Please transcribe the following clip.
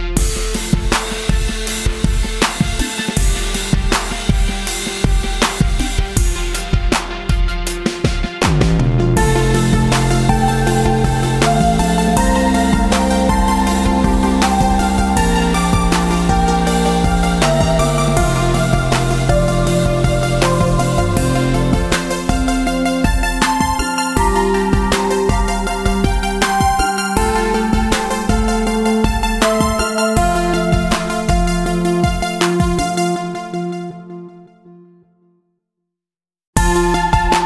(no speech)